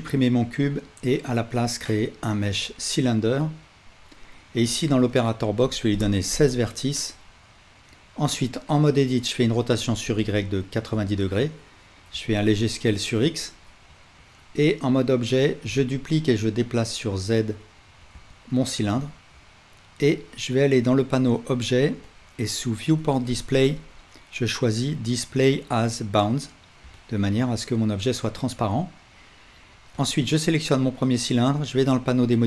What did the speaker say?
supprimer mon cube et à la place créer un mesh cylinder. Et ici dans l'opérator box, je vais lui donner 16 vertices. Ensuite en mode edit, je fais une rotation sur Y de 90 degrés. Je fais un léger scale sur X. Et en mode objet, je duplique et je déplace sur Z mon cylindre. Et je vais aller dans le panneau objet et sous viewport display, je choisis display as bounds de manière à ce que mon objet soit transparent. Ensuite, je sélectionne mon premier cylindre, je vais dans le panneau des modifications.